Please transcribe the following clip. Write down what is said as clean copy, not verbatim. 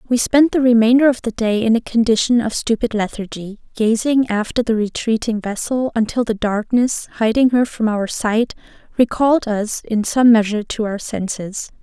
We spent the remainder of the day in a condition of stupid lethargy, gazing after the retreating vessel until the darkness, hiding her from our sight, recalled us in some measure to our senses.